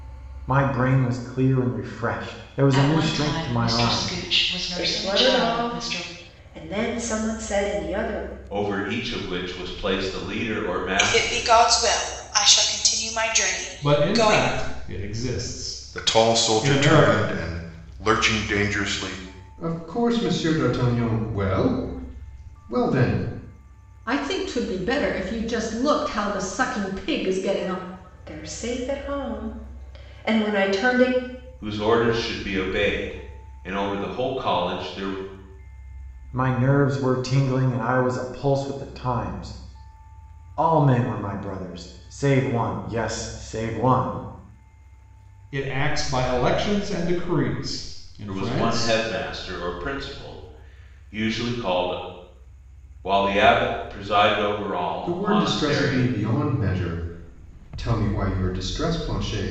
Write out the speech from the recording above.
My brain was clear and refreshed. There was a new strength to my arms. They fluttered off, and then someone said in the other, over each of which was placed a leader or master. If it be God's will, I shall continue my journey. But in fact, it exists. The tall soldier turned and, lurching dangerously. Of course, Monsieur d'Artagnan. Well then. I think 'twould be better if you just looked how the sucking pig is getting on. They're safe at home. And when I turned it, whose orders should be obeyed, and over the whole college there. My nerves were tingling and I was a pulse with the times. All men were my brothers, save one. Yes, save one. It acts by elections and decrees. There was one headmaster or principal, usually called, while the abbot presided over all. The word distresses me beyond measure. Tell me why you are distressed, Planchet.